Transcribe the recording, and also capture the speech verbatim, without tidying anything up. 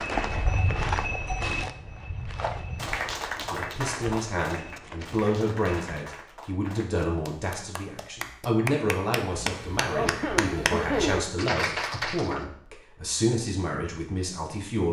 With a pistol in his hand and blow her brains out, he wouldn't have done a more dastardly action. I would never have allowed myself to marry, even if I had a chance to love, a poor man. As soon as his marriage with Miss Altifiorla